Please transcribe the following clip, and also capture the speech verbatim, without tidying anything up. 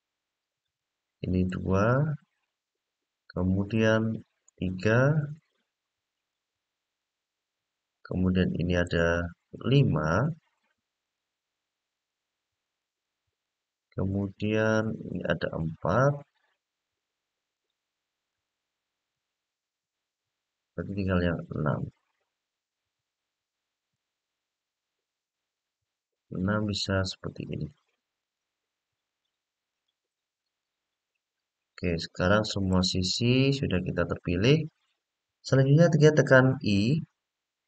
Ini dua, kemudian tiga, kemudian ini ada lima, kemudian ini ada empat, berarti tinggal yang enam. enam bisa seperti ini. Oke, sekarang semua sisi sudah kita terpilih. Selanjutnya kita tekan I.